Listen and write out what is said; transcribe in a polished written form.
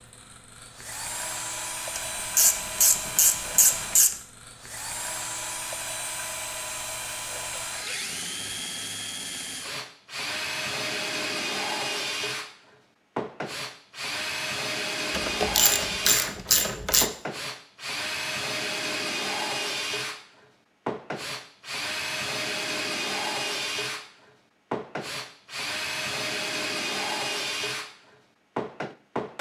(no speech)